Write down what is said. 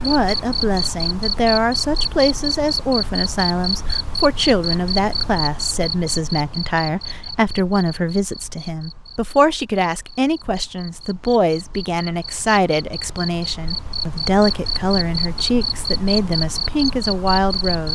What a blessing that there are such places as orphan asylums for children of that class, said Mrs. McIntyre, after one of her visits to him. Before she could ask any questions, the boys began an excited explanation, with delicate color in her cheeks that made them as pink as a wild rose.